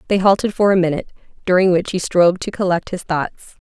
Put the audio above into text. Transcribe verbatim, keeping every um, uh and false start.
They halted for a minute, during which he strove to collect his thoughts.